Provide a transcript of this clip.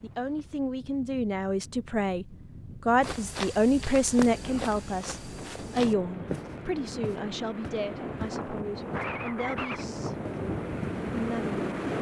The only thing we can do now is to pray. God is the only person that can help us. A yawn. Pretty soon I shall be dead, I suppose, and there'll be another one.